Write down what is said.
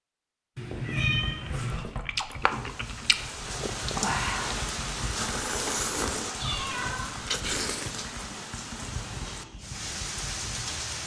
(no speech)